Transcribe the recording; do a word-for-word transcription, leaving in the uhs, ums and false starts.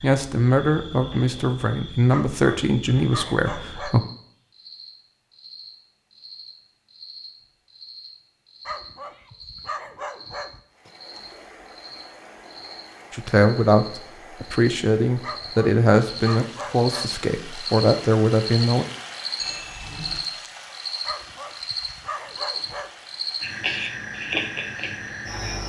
Yes, the murder of Mister Vrain in number thirteen Geneva Square. Oh. To tell without appreciating that it has been a close escape, or that there would have been no...